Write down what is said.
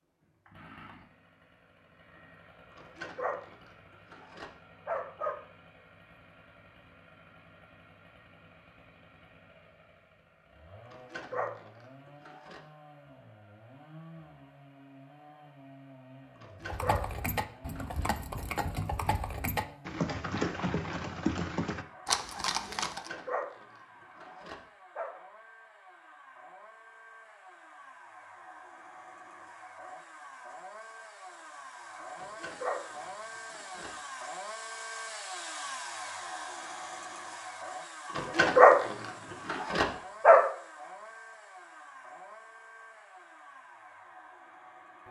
(no speech)